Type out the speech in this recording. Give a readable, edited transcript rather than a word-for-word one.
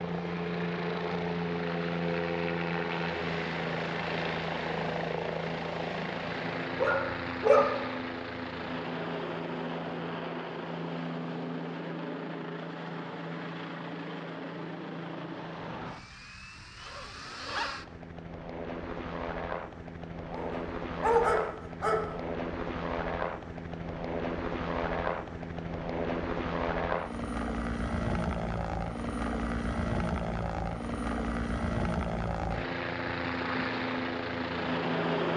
(no speech)